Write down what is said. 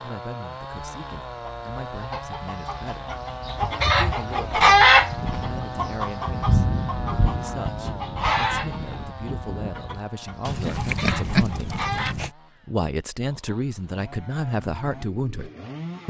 When I read more of the Kosekin, I might perhaps have managed better. Being a lord and a man of the Aryan race, and being such, what Smitha with the beautiful Laila lavishing all her affections upon me, why, it stands to reason that I could not have the heart to wound her.